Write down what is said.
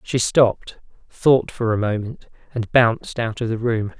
She stopped, thought for a moment, and bounced out of the room.